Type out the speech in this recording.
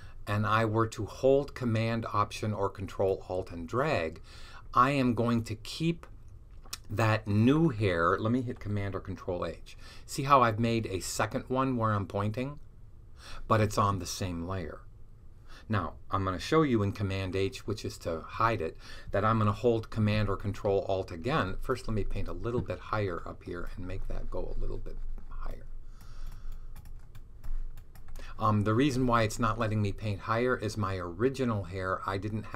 and I were to hold Command, Option, or Control, Alt, and drag, I am going to keep that new hair. Let me hit Command or Control H. See how I've made a second one where I'm pointing? But it's on the same layer. Now, I'm going to show you in Command H, which is to hide it, that I'm going to hold Command or Control Alt again. First, let me paint a little bit higher up here and make that go a little bit higher. The reason why it's not letting me paint higher is my original hair, I didn't